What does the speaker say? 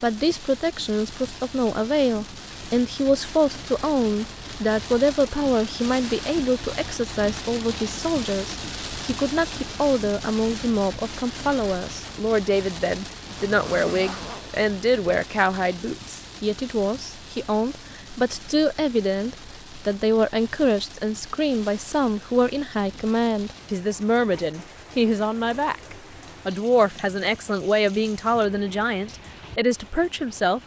But these protections proved of no avail, and he was forced to own that whatever power he might be able to exercise over his soldiers, he could not keep order among the mob of camp followers. Lord David, then, did not wear a wig, and did wear cowhide boots. Yet it was, he owned, but too evident that they were encouraged and screened by some who were in high command. "'Tis this myrmidon, he is on my back. A dwarf has an excellent way of being taller than a giant. It is to perch himself